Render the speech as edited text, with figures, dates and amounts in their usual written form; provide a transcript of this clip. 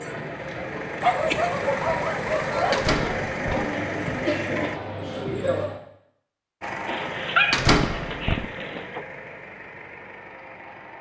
(no speech)